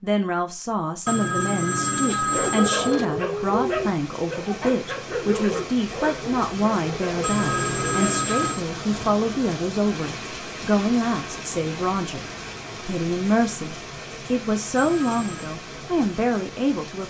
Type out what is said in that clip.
Then Ralph saw some of the men stoop and shoot out a broad plank over the ditch, which was deep but not wide thereabout, and straightway he followed the others over, going last save Roger. Pity and mercy! It was so long ago, I am barely able to